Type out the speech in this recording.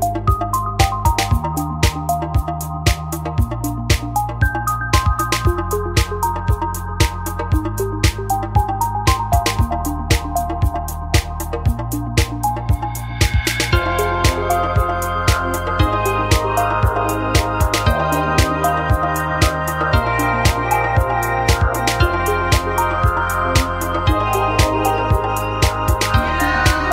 (no speech)